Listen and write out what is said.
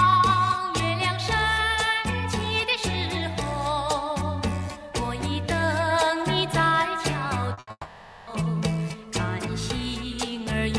(no speech)